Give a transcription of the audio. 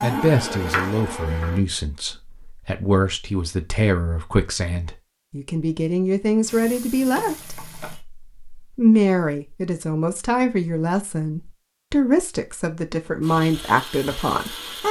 At best, he was a loafer and a nuisance. At worst, he was the terror of quicksand. You can be getting your things ready to be left. Mary, it is almost time for your lesson. Characteristics of the different minds acted upon.